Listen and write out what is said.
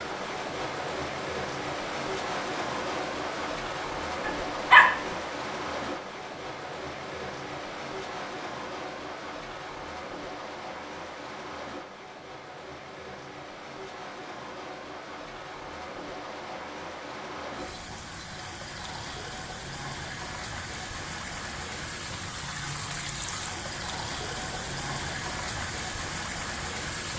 (no speech)